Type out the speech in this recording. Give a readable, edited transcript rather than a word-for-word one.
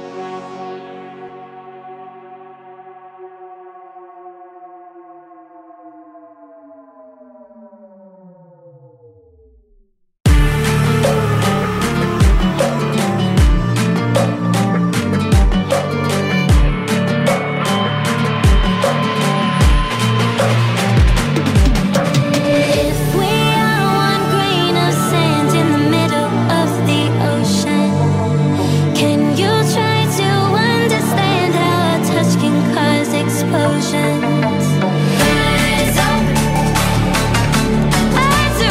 (no speech)